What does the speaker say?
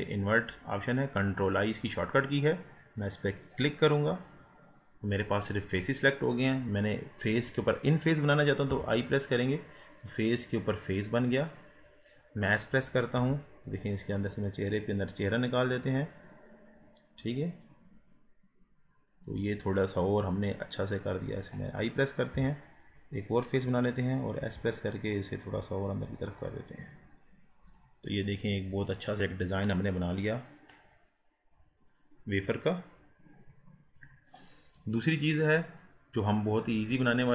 Invert option है, Ctrl+I इसकी shortcut की है। मैं इस पर क्लिक करूँगा, मेरे पास सिर्फ फेस सिलेक्ट हो गए हैं। मैंने फेस के ऊपर इन फेस बनाना चाहता हूँ तो I प्रेस करेंगे, फेस के ऊपर फेस बन गया। मैश प्रेस करता हूँ, देखिए इसके अंदर से मैं चेहरे के अंदर चेहरा निकाल देते हैं, ठीक है। तो ये थोड़ा सा और हमने अच्छा से कर दिया। इसमें I प्रेस करते हैं, एक और फेस बना लेते हैं और S प्रेस करके इसे थोड़ा सा और अंदर की तरफ कर देते हैं। तो ये देखें एक बहुत अच्छा सा एक डिज़ाइन हमने बना लिया वेफर का। दूसरी चीज़ है जो हम बहुत ही ईजी बनाने वाले